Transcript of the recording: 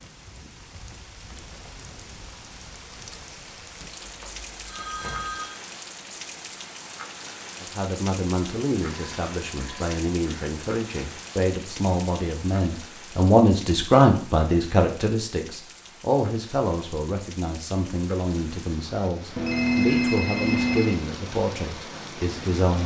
How that Mother Mantalini's establishments by any means encouraging trade of small body of men, and one is described by these characteristics. All his fellows will recognize something belonging to themselves, and each will have a misgiving that the portrait is his own.